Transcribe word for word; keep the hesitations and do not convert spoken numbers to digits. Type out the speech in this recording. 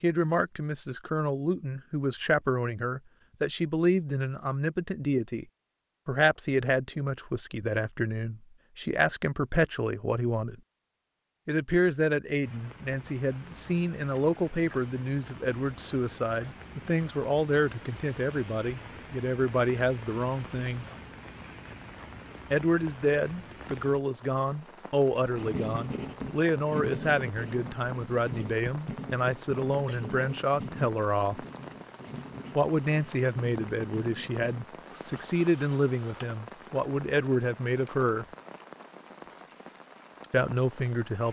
He had remarked to Missus Colonel Luton, who was chaperoning her, that she believed in an omnipotent deity. Perhaps he had had too much whiskey that afternoon. She asked him perpetually what he wanted. It appears that at Aden, Nancy had seen in a local paper the news of Edward's suicide. The things were all there to content everybody, yet everybody has the wrong thing. Edward is dead. The girl is gone. Oh, utterly gone. Leonora is having her good time with Rodney Bayham, and I sit alone in Branshaw to tell her off. What would Nancy have made of Edward if she had succeeded in living with him? What would Edward have made of her? Got no finger to help